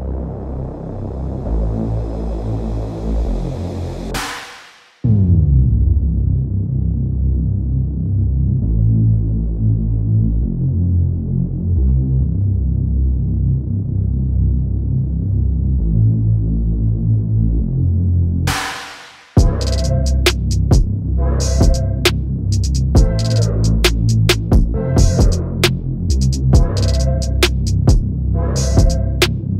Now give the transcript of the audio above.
(no speech)